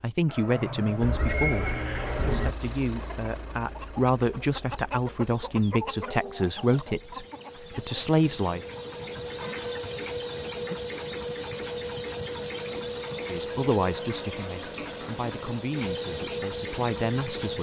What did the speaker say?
I think you read it to me once before. Just after you, just after Alfred Austin Biggs of Texas wrote it. But A Slave's Life. Is otherwise justified, and by the conveniences which they supplied their masters with.